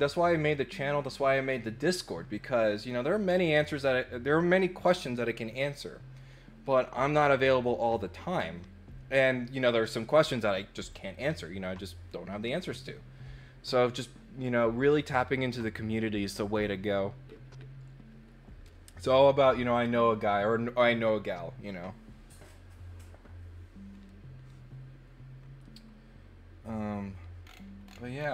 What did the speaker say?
That's why I made the channel. That's why I made the Discord, because, you know, there are many answers that there are many questions that I can answer, but I'm not available all the time. And, you know, there are some questions that I just can't answer. You know, I just don't have the answers to. So just, you know, really tapping into the community is the way to go. It's all about, you know, I know a guy or I know a gal, you know. But yeah.